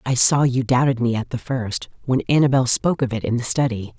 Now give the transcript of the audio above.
I saw you doubted me at the first, when Annabelle spoke of it in the study.